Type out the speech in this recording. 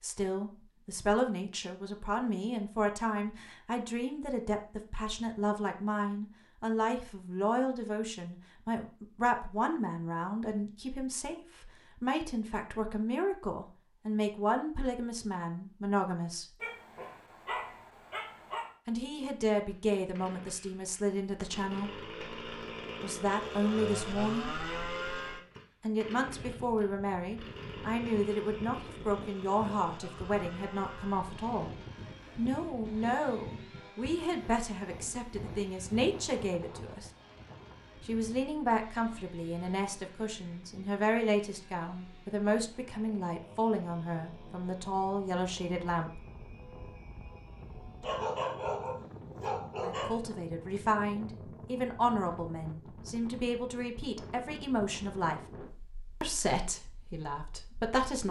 Still, the spell of nature was upon me, and for a time I dreamed that a depth of passionate love like mine, a life of loyal devotion, might wrap one man round and keep him safe, might in fact work a miracle, and make one polygamous man monogamous. And he had dared be gay the moment the steamer slid into the channel. Was that only this morning? And yet months before we were married, I knew that it would not have broken your heart if the wedding had not come off at all. No, no, we had better have accepted the thing as nature gave it to us. She was leaning back comfortably in a nest of cushions in her very latest gown, with a most becoming light falling on her from the tall, yellow-shaded lamp. Cultivated, refined, even honourable men seemed to be able to repeat every emotion of life. "Set," he laughed, "but that is not